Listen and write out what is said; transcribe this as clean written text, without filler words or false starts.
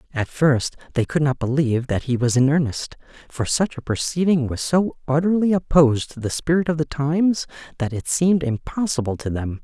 At first, they could not believe that he was in earnest, for such a proceeding was so utterly opposed to the spirit of the times that it seemed impossible to them.